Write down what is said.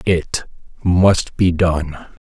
It must be done.